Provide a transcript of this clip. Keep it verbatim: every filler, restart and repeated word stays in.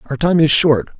Our time is short.